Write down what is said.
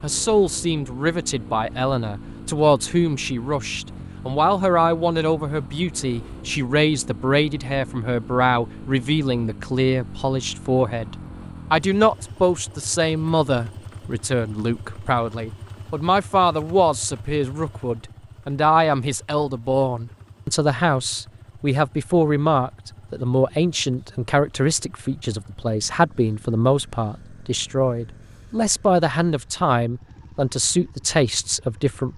Her soul seemed riveted by Eleanor, towards whom she rushed, and while her eye wandered over her beauty, she raised the braided hair from her brow, revealing the clear, polished forehead. "I do not boast the same mother," returned Luke proudly, "but my father was Sir Piers Rookwood, and I am his elder born." To the house, we have before remarked that the more ancient and characteristic features of the place had been, for the most part, destroyed, less by the hand of time than to suit the tastes of different